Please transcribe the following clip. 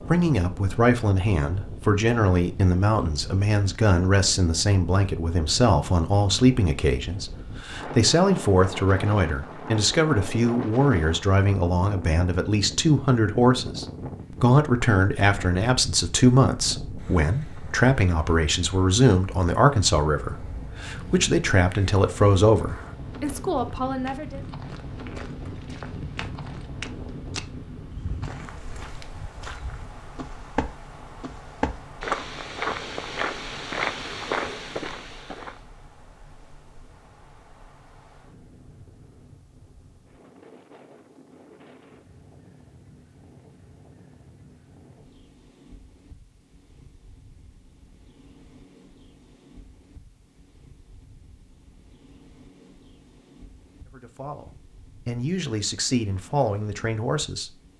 Bringing up with rifle in hand, for generally in the mountains a man's gun rests in the same blanket with himself on all sleeping occasions, they sallied forth to reconnoiter and discovered a few warriors driving along a band of at least 200 horses. Gaunt returned after an absence of 2 months, when trapping operations were resumed on the Arkansas River, which they trapped until it froze over. In school, Paula never did. To follow, and usually succeed in following the trained horses.